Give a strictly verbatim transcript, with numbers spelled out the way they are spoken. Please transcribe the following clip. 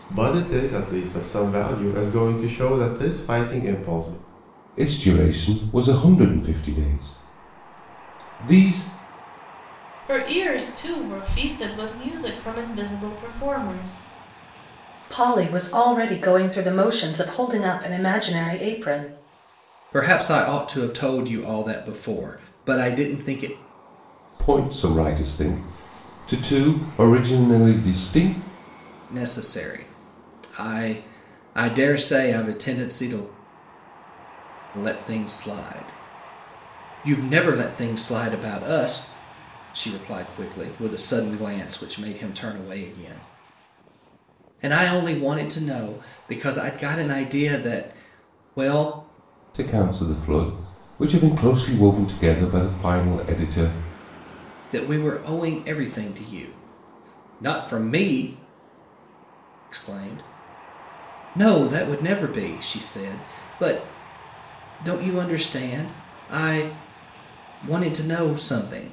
But it is at least of some value as going to show that this fighting impulse, its duration was one hundred fifty days. These Her ears, too, were feasted with music from invisible performers. Polly was already going through the motions of holding up an imaginary apron. Perhaps I ought to have told you all that before, but I didn't think it... Point, some writers think, to two originally distinct... necessary. I... I dare say I've a tendency to let things slide. You've never let things slide about us, she replied quickly, with a sudden glance which made him turn away again. And I only wanted to know because I'd got an idea that, well... The accounts of the flood, which have been closely woven together by the final editor... that we were owing everything to you. Not from me, exclaimed. No, that would never be, she said. But don't you understand? I wanted to know something.